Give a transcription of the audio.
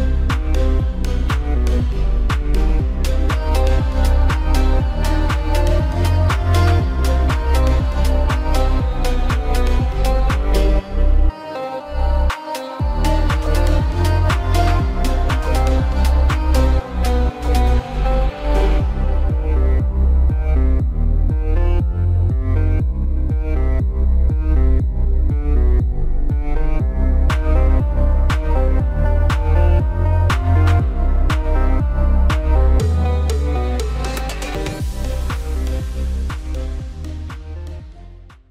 (no speech)